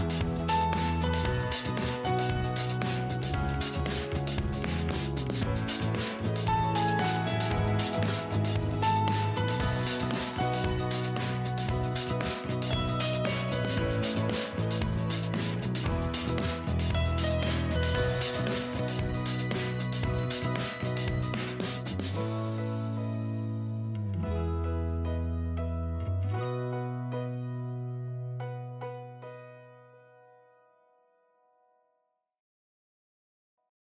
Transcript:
(no speech)